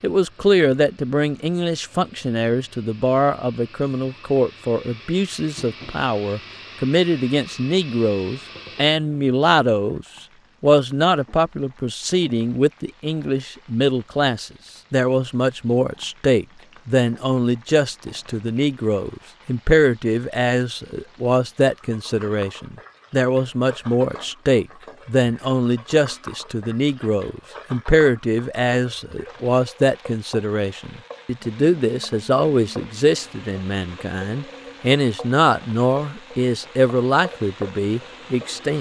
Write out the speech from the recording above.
It was clear that to bring English functionaries to the bar of a criminal court for abuses of power committed against Negroes and mulattoes was not a popular proceeding with the English middle classes. There was much more at stake than only justice to the Negroes, imperative as was that consideration. There was much more at stake than only justice to the Negroes, imperative as was that consideration. To do this has always existed in mankind, and is not, nor is ever likely to be, extinct.